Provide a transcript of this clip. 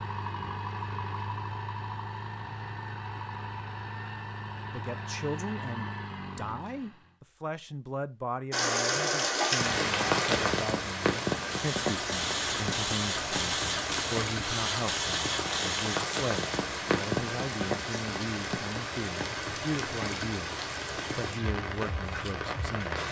beget children and die? The flesh and blood body of the Lord hasn't changed in the last several thousand years. Can't speak for him, and continues to say so, for he cannot help saying so, for he is a slave, and all of his ideas being weak and in theory, beautiful ideas, but he is working towards obscenity.